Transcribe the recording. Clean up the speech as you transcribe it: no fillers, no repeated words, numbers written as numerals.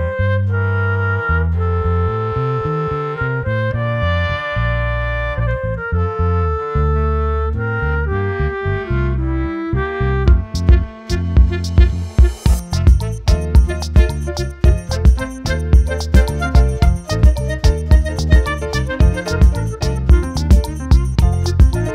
(no speech)